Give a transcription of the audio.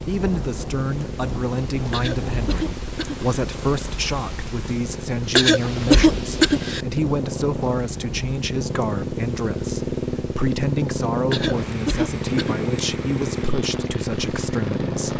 Even the stern, unrelenting mind of Henry was at first shocked with these sanguinary measures, and he went so far as to change his garb and dress, pretending sorrow for the necessity by which he was pushed to such extremities.